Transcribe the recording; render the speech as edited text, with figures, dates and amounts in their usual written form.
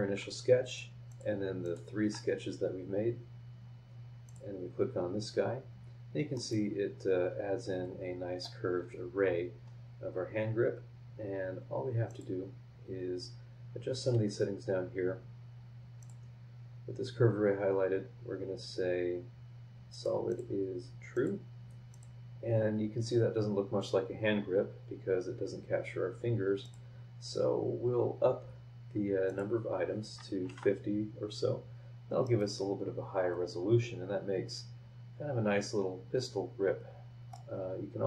initial sketch, and then the 3 sketches that we've made, and we click on this guy. And you can see it adds in a nice curved array of our hand grip, and all we have to do is adjust some of these settings down here. With this curved array highlighted, we're going to say solid is true, and you can see that doesn't look much like a hand grip because it doesn't capture our fingers, so we'll up the number of items to 50 or so. That'll give us a little bit of a higher resolution, and that makes kind of a nice little pistol grip. You can